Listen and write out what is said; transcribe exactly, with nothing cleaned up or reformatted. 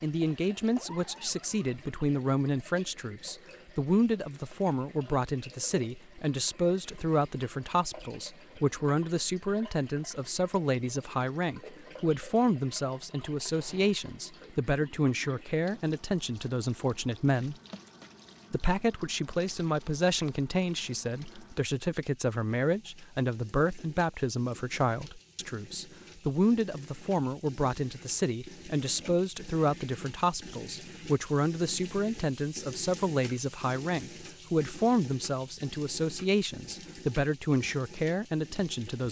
In the engagements which succeeded between the Roman and French troops, the wounded of the former were brought into the city, and disposed throughout the different hospitals, which were under the superintendence of several ladies of high rank, who had formed themselves into associations, the better to ensure care and attention to those unfortunate men. The packet which she placed in my possession contained, she said, the certificates of her marriage, and of the birth and baptism of her child. Troops. The wounded of the former were brought into the city, and disposed throughout the different hospitals, which were under the superintendence of several ladies of high rank, who had formed themselves into associations, the better to ensure care and attention to those